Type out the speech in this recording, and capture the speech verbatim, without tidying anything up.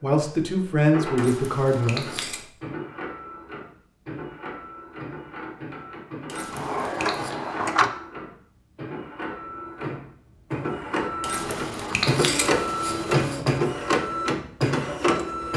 Whilst the two friends were with the cardinals,